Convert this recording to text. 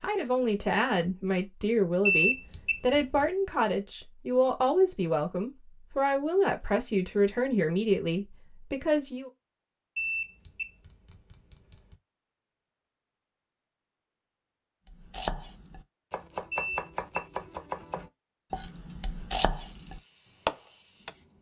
I have only to add, my dear Willoughby, that at Barton Cottage you will always be welcome, for I will not press you to return here immediately, because you...